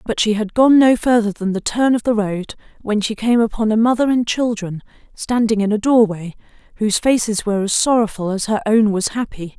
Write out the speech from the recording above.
But she had gone no further than the turn of the road when she came upon a mother and children standing in a doorway, whose faces were as sorrowful as her own was happy.